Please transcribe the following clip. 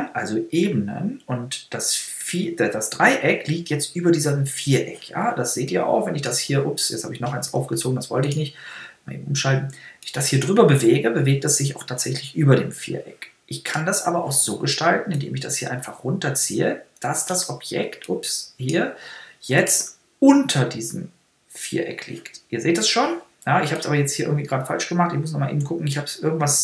also Ebenen und das Dreieck liegt jetzt über diesem Viereck. Ja? Das seht ihr auch, wenn ich das hier, ups, jetzt habe ich noch eins aufgezogen, das wollte ich nicht, mal eben umschalten. Wenn ich das hier drüber bewege, bewegt es sich auch tatsächlich über dem Viereck. Ich kann das aber auch so gestalten, indem ich das hier einfach runterziehe, dass das Objekt, ups, hier, jetzt unter diesem Viereck liegt. Ihr seht es schon. Ja, ich habe es aber jetzt hier irgendwie gerade falsch gemacht. Ich muss noch mal eben gucken, ich habe irgendwas